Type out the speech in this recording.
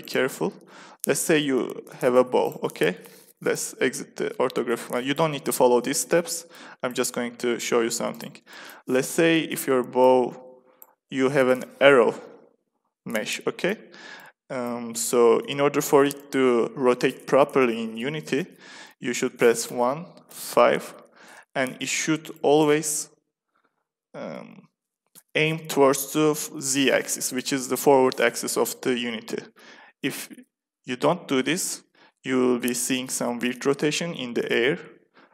careful. Let's say you have a ball, okay? Let's exit the orthographic line. You don't need to follow these steps. I'm just going to show you something. Let's say if your bow, you have an arrow mesh, okay? So in order for it to rotate properly in Unity, you should press 1, 5, and it should always aim towards the Z-axis, which is the forward axis of the Unity. If you don't do this, you will be seeing some weird rotation in the air.